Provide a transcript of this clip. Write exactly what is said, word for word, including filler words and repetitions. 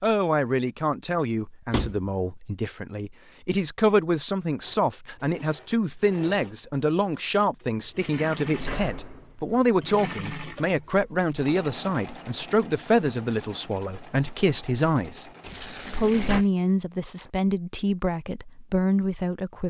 "Oh, I really can't tell you," answered the Mole indifferently. "It is covered with something soft, and it has two thin legs and a long sharp thing sticking out of its head." But while they were talking, Maia crept round to the other side and stroked the feathers of the little swallow and kissed his eyes. Posed on the ends of the suspended T bracket, burned without a quiver.